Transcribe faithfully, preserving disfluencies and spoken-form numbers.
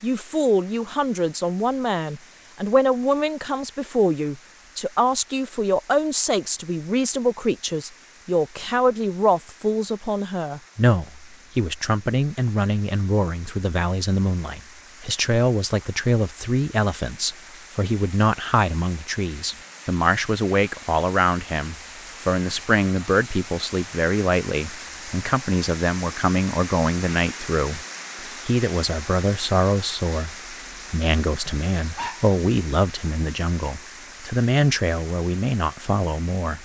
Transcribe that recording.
You fool, you hundreds on one man, and when a woman comes before you to ask you for your own sakes to be reasonable creatures, your cowardly wrath falls upon her. No, he was trumpeting and running and roaring through the valleys in the moonlight. His trail was like the trail of three elephants, for he would not hide among the trees. The marsh was awake all around him, for in the spring the bird people sleep very lightly, and companies of them were coming or going the night through. He that was our brother sorrows sore. Man goes to man. Oh, we loved him in the jungle, to the man trail where we may not follow more.